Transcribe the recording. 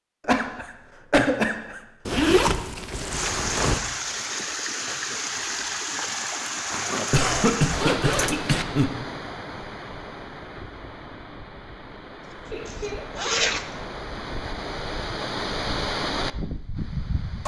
(no speech)